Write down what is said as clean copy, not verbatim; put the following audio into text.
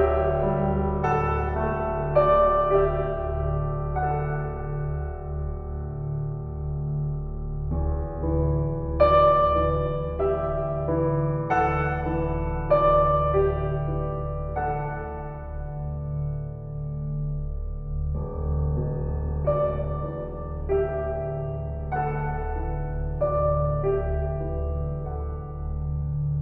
(no speech)